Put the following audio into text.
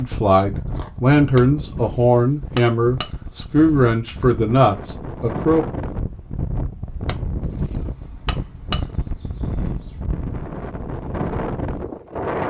slide, lanterns, a horn, hammer, screw wrench for the nuts, a